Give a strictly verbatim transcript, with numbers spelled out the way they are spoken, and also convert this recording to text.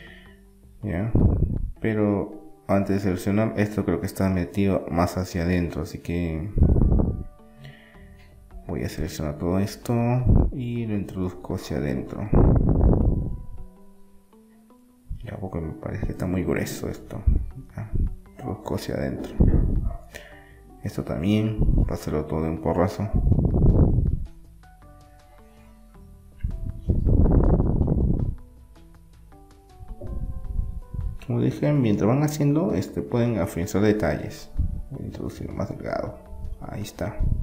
ya, pero antes de seleccionar esto creo que está metido más hacia adentro, así que voy a seleccionar todo esto y lo introduzco hacia adentro. Ya, porque me parece que está muy grueso esto. Ya, introduzco hacia adentro. Esto también, pásalo todo de un porrazo. Como dije, mientras van haciendo, este, pueden afianzar detalles. Voy a introducir más delgado. Ahí está.